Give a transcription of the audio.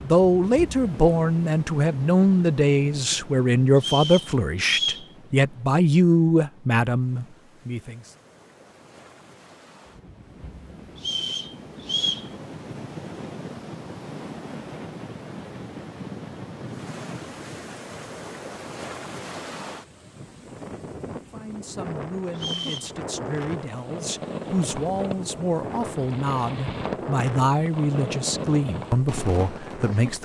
Though later born and to have known the days wherein your father flourished, yet by you, madam, methinks... find some ruin midst its dreary dells, whose walls more awful nod by thy religious gleam. On before that makes